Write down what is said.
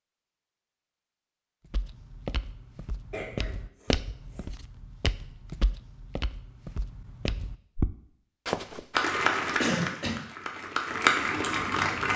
(no speech)